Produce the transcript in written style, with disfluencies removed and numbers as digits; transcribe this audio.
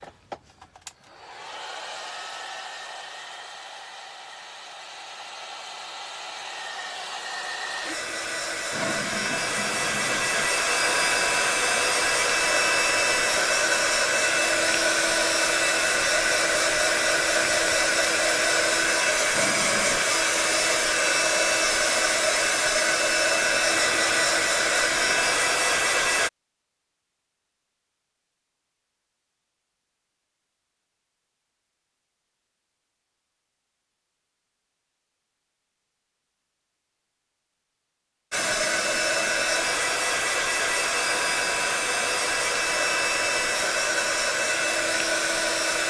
(no speech)